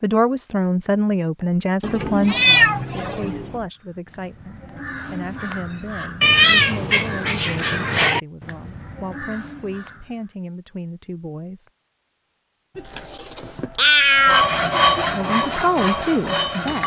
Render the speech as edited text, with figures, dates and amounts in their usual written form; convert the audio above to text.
The door was thrown suddenly open and Jasper plunged in, his face flushed with excitement, and after him Ben, looking a little overjoyed that Flossie was lost, while Prince squeezed panting in between the two boys. Holding the trolley too,